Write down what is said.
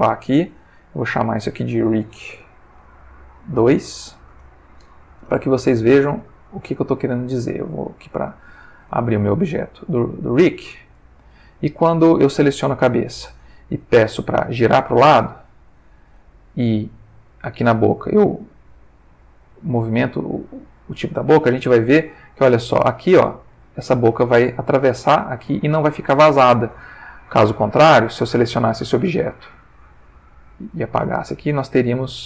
pá aqui, eu vou chamar isso aqui de Rick 2, para que vocês vejam o que eu estou querendo dizer. Eu vou aqui para abrir o meu objeto do Rick, e quando eu seleciono a cabeça e peço para girar para o lado, e aqui na boca eu movimento o tipo da boca, a gente vai ver que, olha só, aqui ó, essa boca vai atravessar aqui e não vai ficar vazada. Caso contrário, se eu selecionasse esse objeto e apagasse aqui, nós teríamos